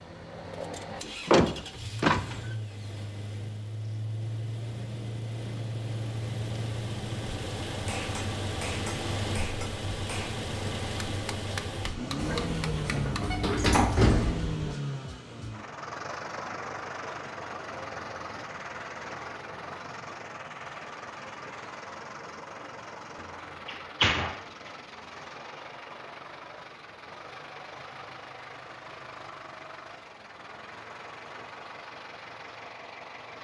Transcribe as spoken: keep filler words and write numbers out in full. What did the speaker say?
(no speech)